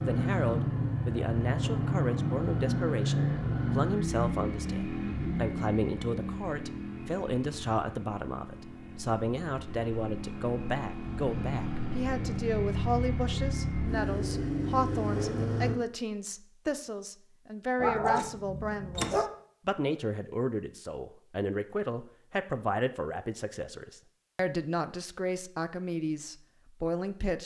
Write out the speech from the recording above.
Then Harold, with the unnatural courage born of desperation, flung himself on the stick, and climbing into the cart, fell in the straw at the bottom of it, sobbing out that he wanted to go back, go back. He had to deal with holly bushes, nettles, hawthorns, eglantines, thistles, and very irascible brambles. But nature had ordered it so, and in requital had provided for rapid successors. Fire did not disgrace Archimedes. Boiling pitch